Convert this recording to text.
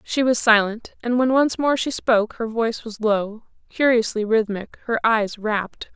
She was silent, and when once more she spoke, her voice was low, curiously rhythmic, her eyes rapt.